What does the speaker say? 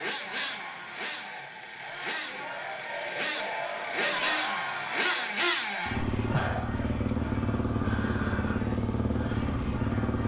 (no speech)